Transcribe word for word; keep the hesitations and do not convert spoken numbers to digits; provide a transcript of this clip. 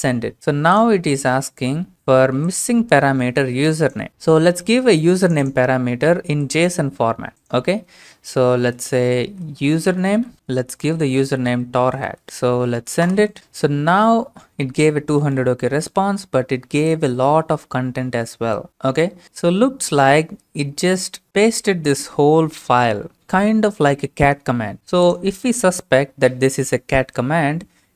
send it. So now it is asking for missing parameter username. So let's give a username parameter in JSON format. Okay, so let's say username, let's give the username torhat. So let's send it. So now it gave a two hundred okay response, but it gave a lot of content as well. Okay, so looks like it just pasted this whole file, kind of like a cat command. So if we suspect that this is a cat command,